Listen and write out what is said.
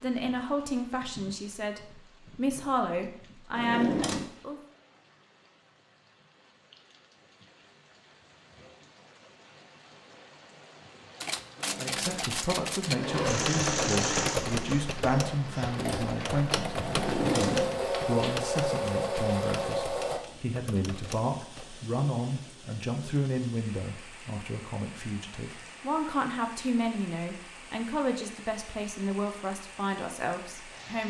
Then in a halting fashion she said, "Miss Harlowe, I am..." Oh. I accepted products of nature and things of course of the reduced bantam family of my acquaintance, who are incessantly at pawnbrokers. He had merely to bark, run on, and jump through an inn window after a comic fugitive. One can't have too many, you know, and college is the best place in the world for us to find ourselves. Home